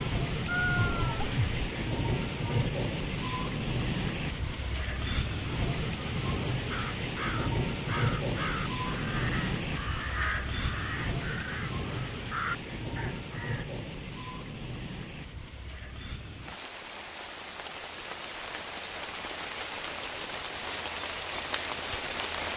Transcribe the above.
(no speech)